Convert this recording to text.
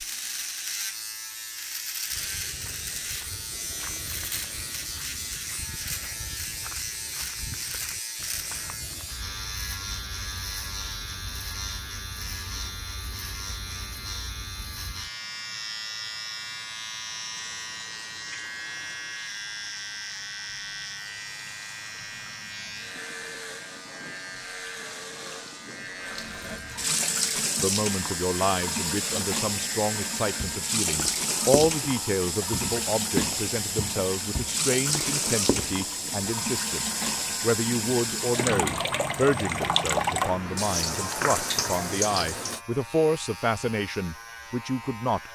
The moments of your lives in which, under some strong excitement of feeling, all the details of visible objects presented themselves with a strange intensity and insistence, whether you would or no, urging themselves upon the mind and thrust upon the eye with a force of fascination which you could not